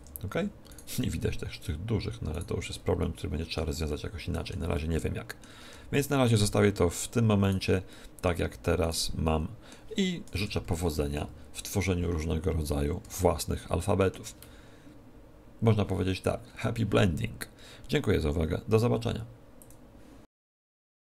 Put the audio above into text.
Ok? Nie widać też tych dużych, no ale to już jest problem, który będzie trzeba rozwiązać jakoś inaczej. Na razie nie wiem jak. Więc na razie zostawię to w tym momencie, tak jak teraz mam i życzę powodzenia w tworzeniu różnego rodzaju własnych alfabetów. Można powiedzieć tak, happy blending. Dziękuję za uwagę, do zobaczenia.